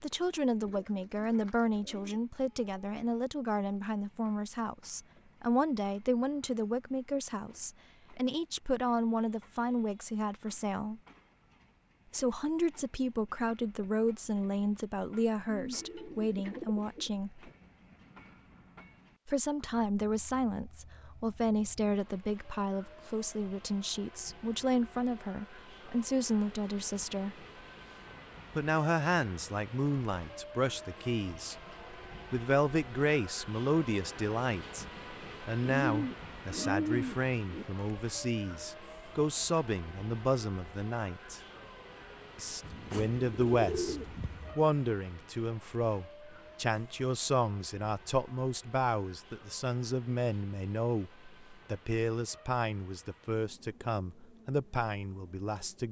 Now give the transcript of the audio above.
The children of the wigmaker and the Burney children played together in a little garden behind the former's house, and one day they went into the wigmaker's house, and each put on one of the fine wigs he had for sale. So hundreds of people crowded the roads and lanes about Lea Hurst, waiting and watching. For some time there was silence, while Fanny stared at the big pile of closely written sheets which lay in front of her, and Susan looked at her sister. But now her hands, like moonlight, brushed the keys, with velvet grace, melodious delight. And now a sad refrain from overseas goes sobbing on the bosom of the night. Wind of the west, wandering to and fro, chant your songs in our topmost boughs, that the sons of men may know. The peerless pine was the first to come, and the pine will be last to